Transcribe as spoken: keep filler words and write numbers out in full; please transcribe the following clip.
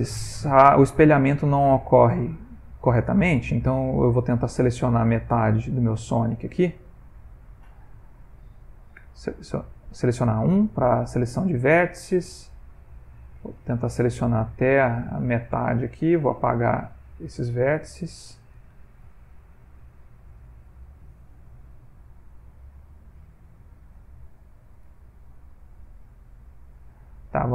o espelhamento não ocorre corretamente, então eu vou tentar selecionar metade do meu Sonic aqui. Selecionar um para seleção de vértices. Vou tentar selecionar até a metade aqui, vou apagar esses vértices. Tá,